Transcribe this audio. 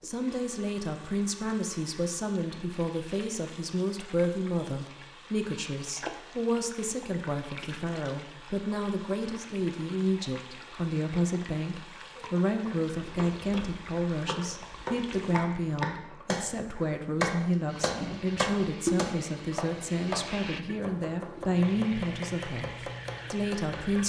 Some days later, Prince Ramesses was summoned before the face of his most worthy mother, Nikotris, who was the second wife of the pharaoh, but now the greatest lady in Egypt. On the opposite bank, the rank growth of gigantic bulrushes hid the ground beyond, except where it rose in hillocks and showed its surface of desert sand spotted here and there by mean patches of heath. Later, Prince